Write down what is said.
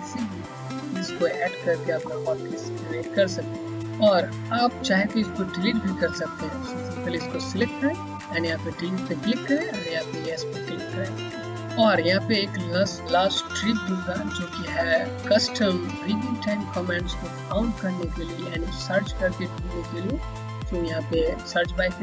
इसको ऐड करके अपना हॉटकेस क्रिएट कर सकते हैं। और आप चाहे तो इसको डिलीट भी कर सकते हैं। सिंपली इसको सिलेक्ट करें एंड यहाँ पे डिलीट पे क्लिक करें और यहाँ पे यस पे क्लिक करें। और यहाँ पे एक लास्ट ट्रिक दूंगा जो कि है कस्टम ब्रीदिंग टाइम कमेंट्स को फाउंड करने के लिए यानी सर्च करके ढूंढने के लिए। तो यहाँ पे सर्च बाय